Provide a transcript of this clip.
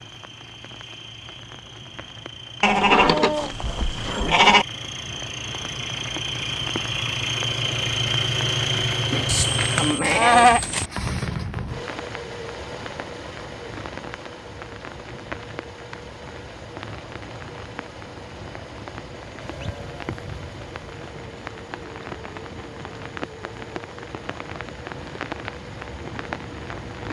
(no speech)